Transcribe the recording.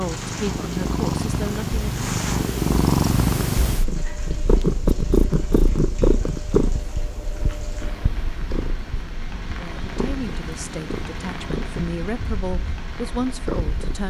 to keep on her course as though nothing had happened. Returning to this state of detachment from the irreparable was once for all to turn